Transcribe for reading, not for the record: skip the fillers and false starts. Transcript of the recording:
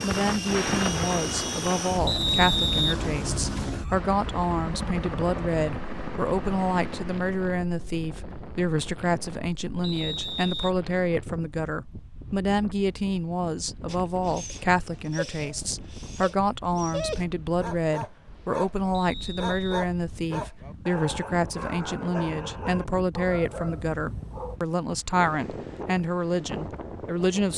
Madame Guillotine was, above all, Catholic in her tastes. Her gaunt arms, painted blood red, were open alike to the murderer and the thief, the aristocrats of ancient lineage, and the proletariat from the gutter. Madame Guillotine was, above all, Catholic in her tastes. Her gaunt arms, painted blood red, were open alike to the murderer and the thief, the aristocrats of ancient lineage, and the proletariat from the gutter. Relentless tyrant, and her religion, the religion of